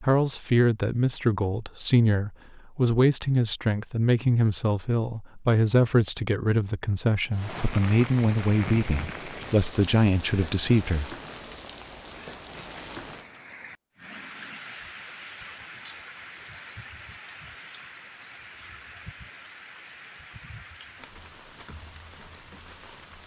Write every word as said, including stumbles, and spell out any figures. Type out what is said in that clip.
Harles feared that Mister Gold, Senior, was wasting his strength and making himself ill by his efforts to get rid of the concession. But the maiden went away weeping, lest the giant should have deceived her.